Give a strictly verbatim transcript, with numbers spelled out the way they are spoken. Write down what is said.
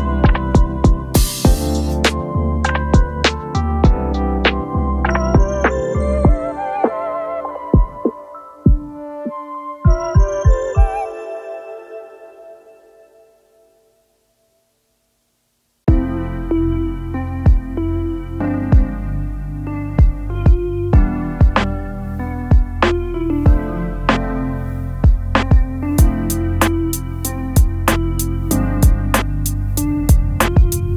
(no speech)